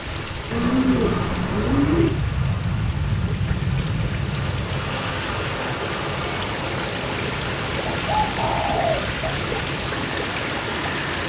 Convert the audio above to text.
(no speech)